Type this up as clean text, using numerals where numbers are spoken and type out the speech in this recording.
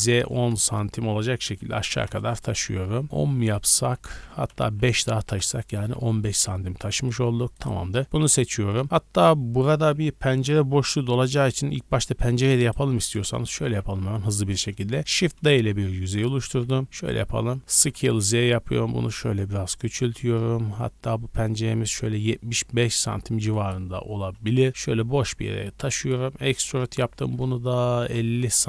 10 santim olacak şekilde aşağı kadar taşıyorum. 10 mu yapsak, hatta 5 daha taşısak, yani 15 santim taşımış olduk. Tamamdır. Bunu seçiyorum. Hatta burada bir pencere boşluğu da olacağı için ilk başta pencereyi de yapalım istiyorsanız şöyle yapalım hemen hızlı bir şekilde. Shift D ile bir yüzey oluşturdum. Şöyle yapalım. Scale Z yapıyorum. Bunu şöyle biraz küçültüyorum. Hatta bu penceremiz şöyle 75 santim civarında olabilir. Şöyle boş bir yere taşıyorum. Extrude yaptım. Bunu da 50